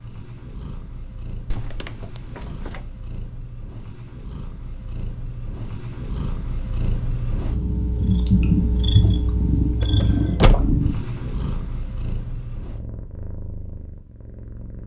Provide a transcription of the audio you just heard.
(no speech)